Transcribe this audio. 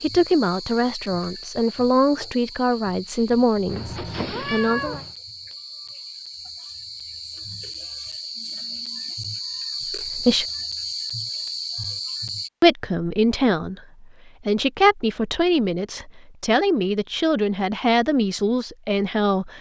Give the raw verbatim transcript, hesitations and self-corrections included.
He took him out to restaurants and for long streetcar rides in the mornings, and on the Miss Whitcomb in town, and she kept me for twenty minutes telling me the children had had the measles and how